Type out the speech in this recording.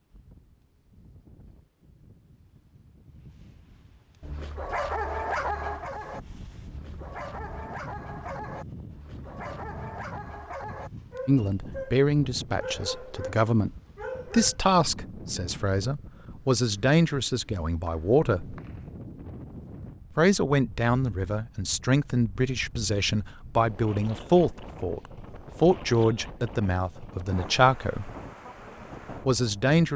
England bearing dispatches to the government. "This task," says Fraser, "was as dangerous as going by water." Fraser went down the river and strengthened British possession by building a fourth fort, Fort George at the mouth of the Nechako. Was as dangerous